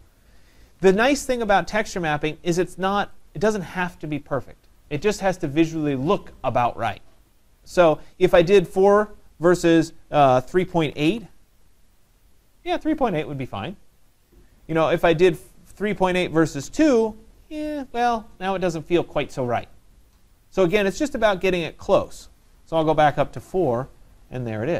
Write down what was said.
The nice thing about texture mapping is it doesn't have to be perfect. It just has to visually look about right. So if I did 4 versus 3.8, yeah, 3.8 would be fine. You know, if I did 3.8 versus 2, yeah, well, now it doesn't feel quite so right. So again, it's just about getting it close. So I'll go back up to 4, and there it is.